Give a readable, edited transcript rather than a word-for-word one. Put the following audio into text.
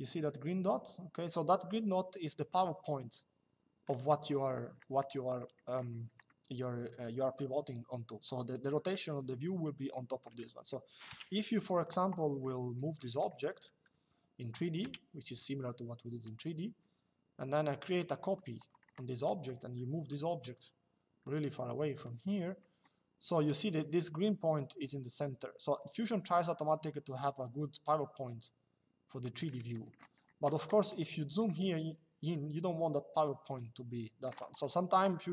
You see that green dot? Okay, so that green dot is the PowerPoint of what you are pivoting onto. So the rotation of the view will be on top of this one. So if you, for example, will move this object in 3D, which is similar to what we did in 3D, and then I create a copy on this object, and you move this object really far away from here, so you see that this green point is in the center. So Fusion tries automatically to have a good PowerPoint for the 3D view. But of course, if you zoom here in, you don't want that PowerPoint to be that one. So sometimes